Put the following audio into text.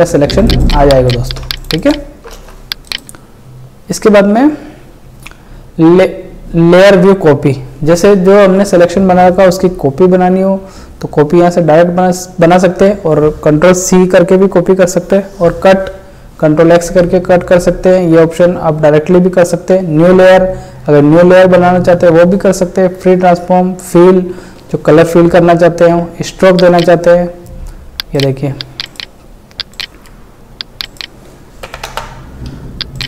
Selection आ जाएगा दोस्तों, ठीक है। इसके बाद में लेयर व्यू कॉपी, जैसे जो हमने सिलेक्शन बना रखा उसकी कॉपी बनानी हो तो कॉपी यहाँ से डायरेक्ट बना सकते हैं, और Ctrl+C करके भी कॉपी कर सकते हैं, और कट Ctrl+X करके कट कर सकते हैं। ये ऑप्शन आप डायरेक्टली भी कर सकते हैं। न्यू लेयर, अगर न्यू लेयर बनाना चाहते हैं वो भी कर सकते हैं। फ्री ट्रांसफॉर्म, फील, जो कलर फील करना चाहते हैं, स्ट्रोक देना चाहते हैं, ये देखिए